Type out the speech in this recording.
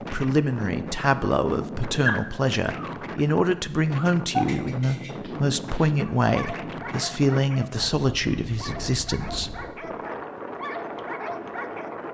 preliminary tableau of paternal pleasure in order to bring home to you in the most poignant way this feeling of the solitude of his existence.